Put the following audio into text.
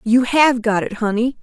You have got it, honey.